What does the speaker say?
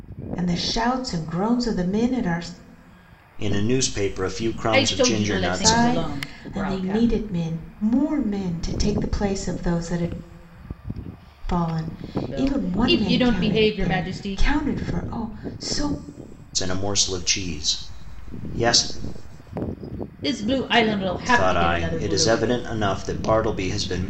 And the shouts and groans of the men at our... In a newspaper, a few crumbs of ginger nuts. And they needed men, more men, to take the place of those that had fallen. Even one man, if you don't behave, Your Majesty, counted for, and a morsel of cheese. Yes? This Blue Island will have to get another. It is evident enough that Bartleby has been